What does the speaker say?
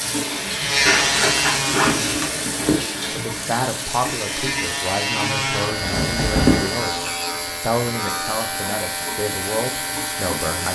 The big fat of popular preachers rising on their shoulders and using their words, telling them to tell us the medicine to save the world? No, Bert, I